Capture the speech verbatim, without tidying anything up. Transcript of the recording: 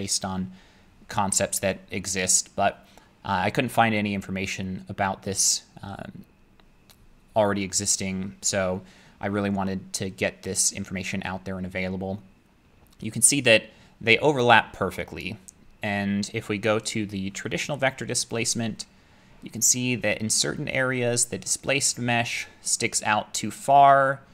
based on concepts that exist, but uh, I couldn't find any information about this um, already existing, so I really wanted to get this information out there and available. You can see that they overlap perfectly, and if we go to the traditional vector displacement, you can see that in certain areas the displaced mesh sticks out too far,